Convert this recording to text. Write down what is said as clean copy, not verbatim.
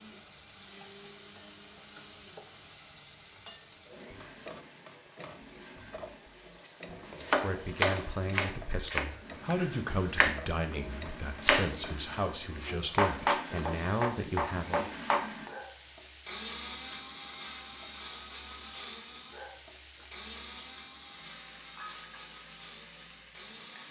Where it began playing with a pistol. How did you come to be dining with that prince whose house you had just left? And now that you have it,